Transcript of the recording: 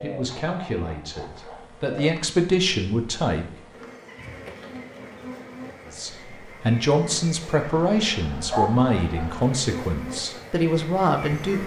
It was calculated that the expedition would take, and Johnson's preparations were made in consequence. That he was robbed and duped